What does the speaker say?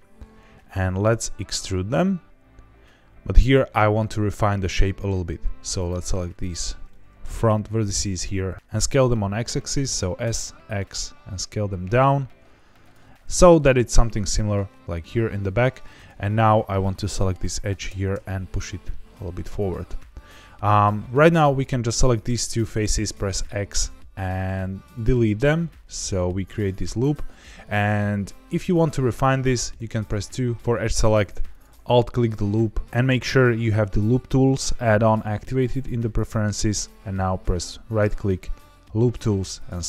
and let's extrude them. But here I want to refine the shape a little bit, so let's select these front vertices here and scale them on x-axis, so S, X, and scale them down so that it's something similar like here in the back. And now I want to select this edge here and push it a little bit forward. Right now we can just select these two faces, press X and delete them, so we create this loop. And if you want to refine this, you can press 2 for edge select, alt click the loop, and make sure you have the loop tools add-on activated in the preferences, and now press right click, loop tools, and